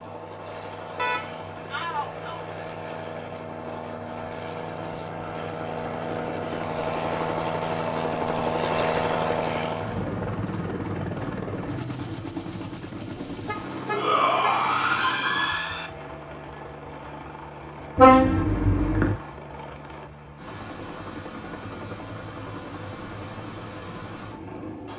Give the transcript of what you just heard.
(no speech)